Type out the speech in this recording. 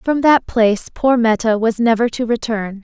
From that place poor Meta was never to return.